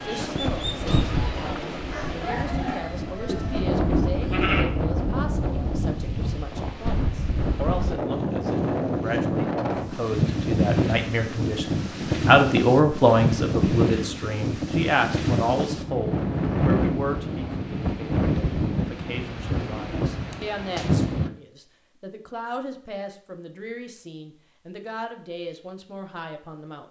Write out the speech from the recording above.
Just noise. Beginners and travelers will wish to be as prosaic and playful as possible on the subject of so much importance. Or else it looked as if it had gradually decomposed to that nightmare condition. Out of the overflowings of a fluid stream, she asked, when all was told, where we were to be communicated with, if occasion should arise. On that score is, that the cloud has passed from the dreary scene, and the god of day is once more high upon the mountain.